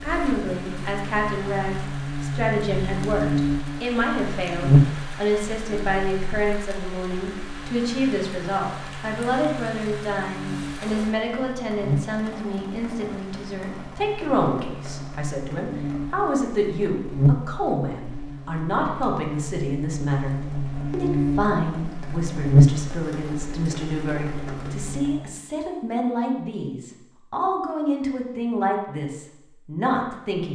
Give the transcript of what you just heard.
Admirably as Captain Ragg's stratagem had worked, it might have failed, unassisted by the occurrence of the morning, to achieve this result. My beloved brother is dying, and his medical attendant summons me instantly to Zurich. Take your own case, I said to him. How is it that you, a coalman, are not helping the city in this matter? Isn't it fine, whispered Mr. Spillikins to Mr. Newberry, to see a set of men like these, all going into a thing like this, not thinking